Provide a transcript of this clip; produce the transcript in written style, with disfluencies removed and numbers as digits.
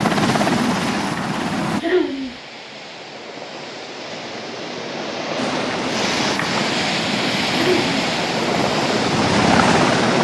(no speech)